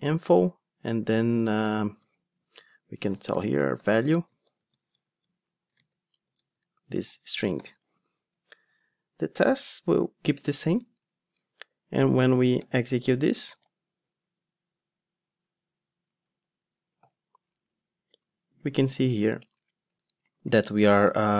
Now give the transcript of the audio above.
info, and then we can tell here value this string. The tests will keep the same, and when we execute this, we can see here that we are